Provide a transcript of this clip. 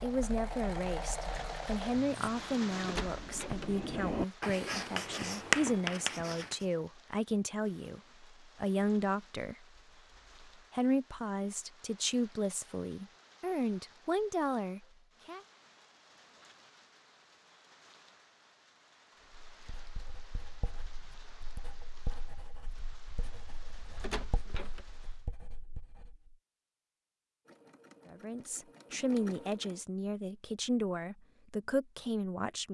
It was never erased, and Henry often now looks at the account with great affection. He's a nice fellow too, I can tell you. A young doctor. Henry paused to chew blissfully. Earned $1. Trimming the edges near the kitchen door, the cook came and watched me.